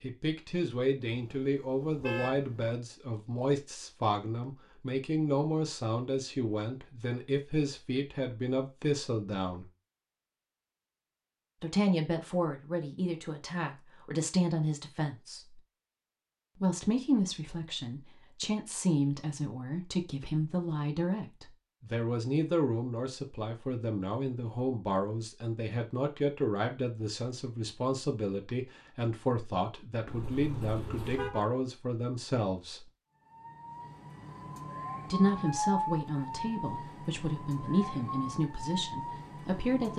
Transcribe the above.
He picked his way daintily over the wide beds of moist sphagnum, making no more sound as he went than if his feet had been of thistledown. D'Artagnan bent forward, ready either to attack or to stand on his defence. Whilst making this reflection, chance seemed, as it were, to give him the lie direct. There was neither room nor supply for them now in the home burrows, and they had not yet arrived at the sense of responsibility and forethought that would lead them to dig burrows for themselves. Did not himself wait on the table, which would have been beneath him in his new position, appeared at